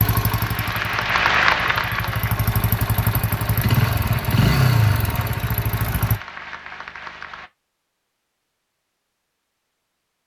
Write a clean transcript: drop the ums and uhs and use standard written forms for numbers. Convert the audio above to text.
(no speech)